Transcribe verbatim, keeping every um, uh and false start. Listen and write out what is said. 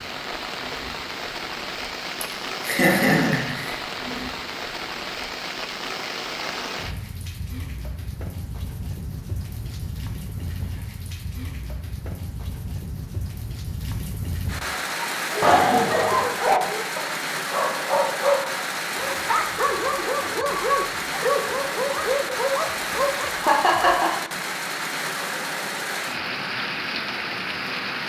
(no speech)